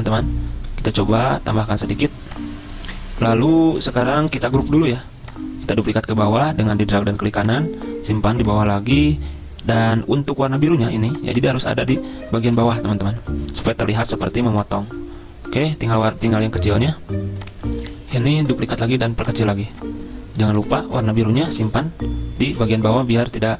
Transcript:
teman-teman. Kita coba tambahkan sedikit. Lalu sekarang kita grup dulu ya. Kita duplikat ke bawah dengan di drag dan klik kanan, simpan di bawah lagi. Dan untuk warna birunya ini, jadi dia harus ada di bagian bawah teman-teman, supaya terlihat seperti memotong. Oke, tinggal yang kecilnya. Ini duplikat lagi dan perkecil lagi. Jangan lupa warna birunya simpan di bagian bawah biar tidak